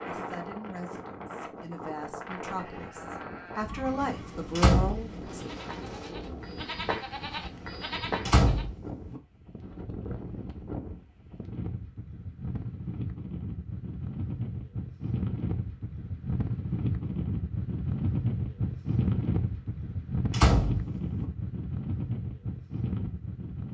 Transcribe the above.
a sudden residence in a vast metropolis, after a life of rural